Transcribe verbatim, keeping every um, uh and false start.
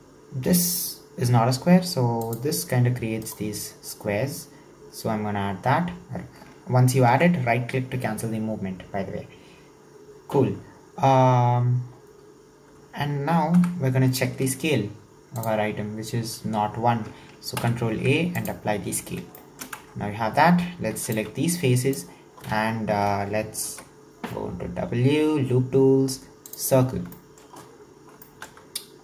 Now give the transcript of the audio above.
This is not a square, so this kind of creates these squares. So I'm going to add that. Once you add it, right click to cancel the movement, by the way. Cool. Um, and now we're going to check the scale of our item, which is not one. So control A and apply the scale. Now you have that. Let's select these faces and uh, let's go into W, loop tools, circle.